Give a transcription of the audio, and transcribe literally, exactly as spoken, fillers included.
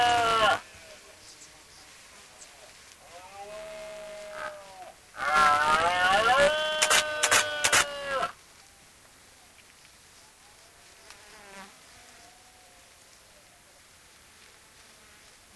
(no speech)